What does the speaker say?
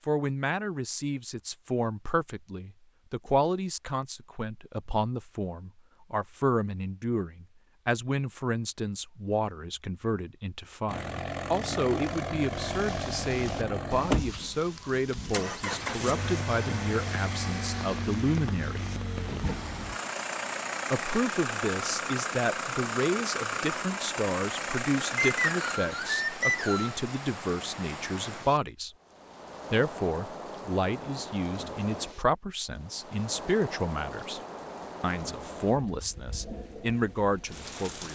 For when matter receives its form perfectly, the qualities consequent upon the form are firm and enduring, as when, for instance, water is converted into fire. Also, it would be absurd to say that a body of so great a bulk is corrupted by the mere absence of the luminary. A proof of this is that the rays of different stars produce different effects according to the diverse natures of bodies. Therefore, light is used in its proper sense in spiritual matters, signs of formlessness in regard to the corporeal